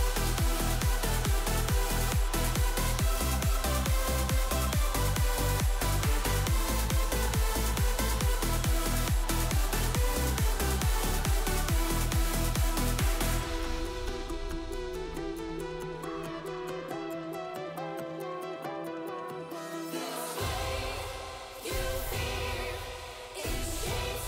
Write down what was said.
(no speech)